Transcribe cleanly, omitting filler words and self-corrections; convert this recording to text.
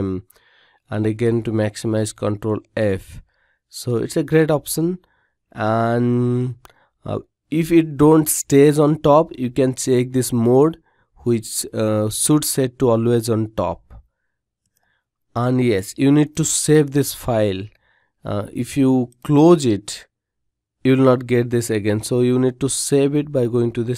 and again to maximize, Control F. So it's a great option. And if it don't stays on top, you can check this mode, which should set to always on top. And yes, you need to save this file. If you close it, you will not get this again. So you need to save it by going to the